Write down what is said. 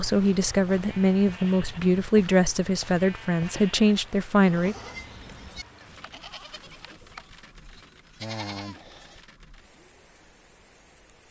Also, he discovered that many of the most beautifully dressed of his feathered friends had changed their finery. And